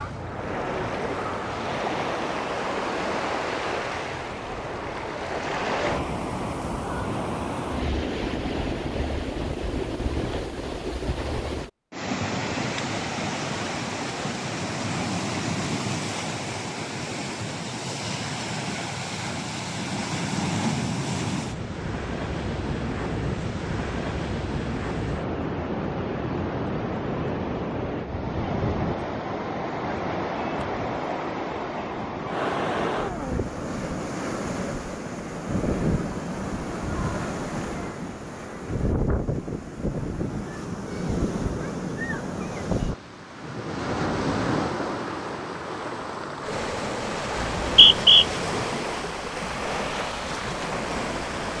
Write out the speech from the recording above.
(no speech)